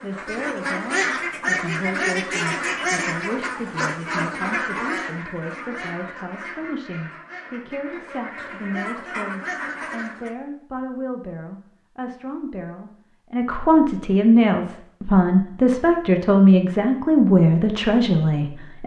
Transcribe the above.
Después, towards the Bright House Furnishing. He carried a sack to the nearest place, and there bought a wheelbarrow, a strong barrel, and a quantity of nails. The spectre told me exactly where the treasure lay,